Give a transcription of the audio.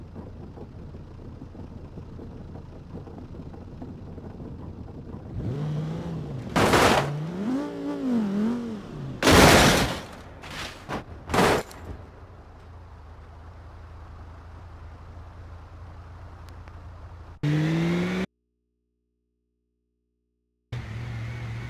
(no speech)